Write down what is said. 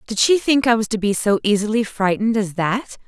Did she think I was to be so easily frightened as that?